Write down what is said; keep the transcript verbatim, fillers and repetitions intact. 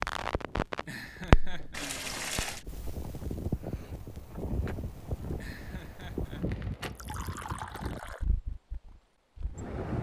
(no speech)